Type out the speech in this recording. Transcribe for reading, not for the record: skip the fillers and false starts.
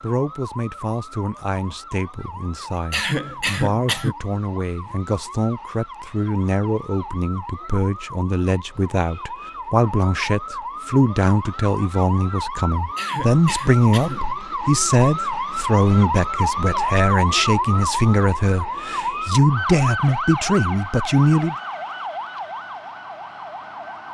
The rope was made fast to an iron staple inside. Bars were torn away and Gaston crept through the narrow opening to perch on the ledge without, while Blanchette flew down to tell Yvonne he was coming. Then, springing up, he said, throwing back his wet hair and shaking his finger at her, "You dared not betray me, but you nearly..."